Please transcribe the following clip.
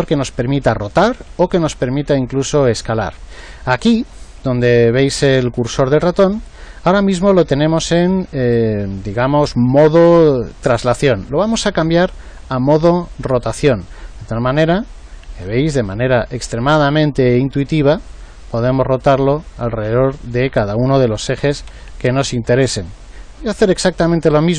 que nos permita rotar o que nos permita incluso escalar. Aquí, donde veis el cursor del ratón, ahora mismo lo tenemos en, digamos, modo traslación. Lo vamos a cambiar a modo rotación, de tal manera que veis, de manera extremadamente intuitiva, podemos rotarlo alrededor de cada uno de los ejes que nos interesen. Voy a hacer exactamente lo mismo